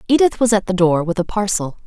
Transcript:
Edith was at the door with a parcel.